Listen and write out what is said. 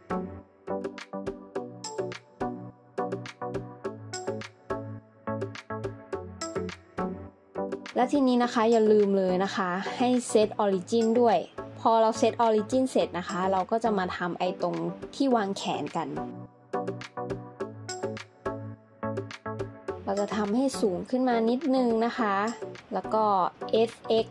และทีนี้นะคะอย่าลืมเลยนะคะให้เซตออริจินด้วยพอเราเซตออริจินเสร็จนะคะเราก็จะมาทำไอ้ตรงที่วางแขนกันเราจะทำให้สูงขึ้นมานิดนึงนะคะแล้วก็ fx